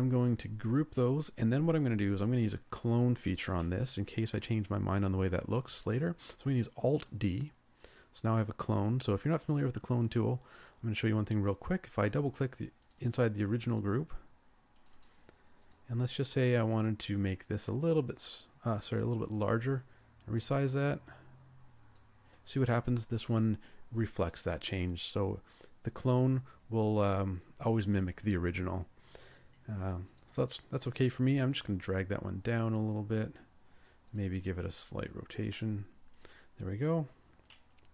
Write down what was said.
I'm going to group those, and then what I'm going to do is I'm going to use a clone feature on this in case I change my mind on the way that looks later. So I'm going to use Alt-D. So now I have a clone. So if you're not familiar with the clone tool, I'm going to show you one thing real quick. If I double click inside the original group, and let's just say I wanted to make this a little bit larger, resize that. See what happens? This one reflects that change. So the clone will always mimic the original. So that's okay for me. I'm just going to drag that one down a little bit, maybe give it a slight rotation. There we go.